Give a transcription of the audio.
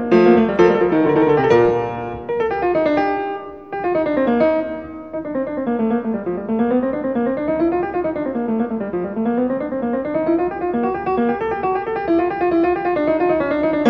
(no speech)